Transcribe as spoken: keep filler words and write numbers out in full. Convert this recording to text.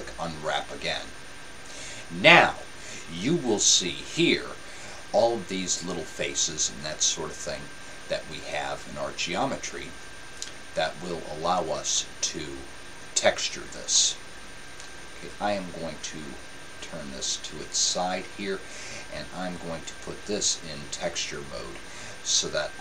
unwrap again. Now, you will see here all of these little faces and that sort of thing that we have in our geometry that will allow us to texture this. Okay, I am going to turn this to its side here, and I'm going to put this in texture mode so that